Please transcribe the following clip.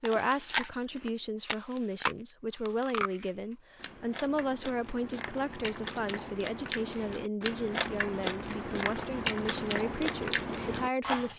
We were asked for contributions for home missions, which were willingly given, and some of us were appointed collectors of funds for the education of indigenous young men to become Western home missionary preachers. Retired from the